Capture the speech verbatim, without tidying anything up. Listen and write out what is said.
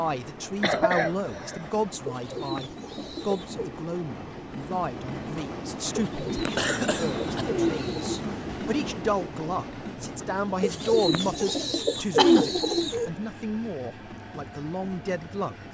The trees bow low. It's the gods ride by, gods of the gloamer, who ride on the breeze, stooping to hear the birds in the trees. But each dull glug sits down by his door and mutters, "'Tis windy," and nothing more, like the long dead glugs